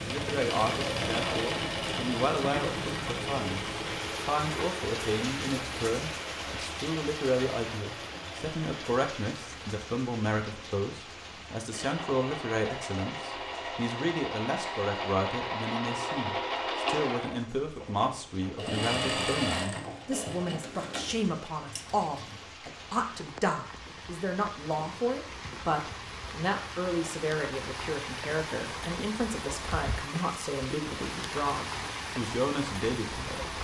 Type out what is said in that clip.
Rất là off, that's cool. And you want to learn for fun. Fun is also a thing in its turn. It's still literally ideal. Setting up correctness, the fumble merit of both, as the central literary excellence, he is really a less correct writer than he may seem, still with an imperfect mastery of the relative pronoun. This woman has brought shame upon us all, and ought to die. Is there not law for it? But in that early severity of the Puritan character, an inference of this kind could not so indubitably be drawn. Jonas did it.